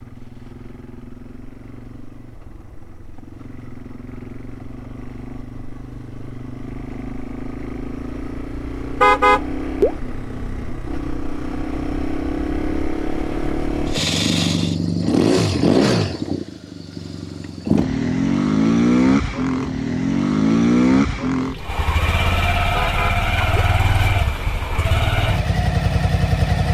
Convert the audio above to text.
(no speech)